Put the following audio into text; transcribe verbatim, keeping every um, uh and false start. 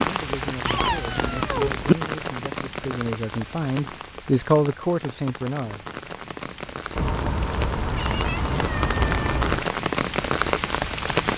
I can find is called the Court of Saint Bernard.